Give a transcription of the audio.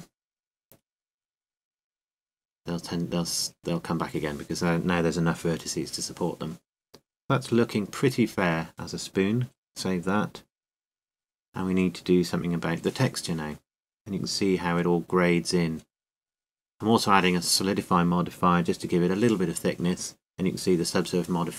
they'll come back again, because now there's enough vertices to support them. That's looking pretty fair as a spoon. Save that. And we need to do something about the texture now. And you can see how it all grades in. I'm also adding a solidify modifier just to give it a little bit of thickness, and you can see the subsurface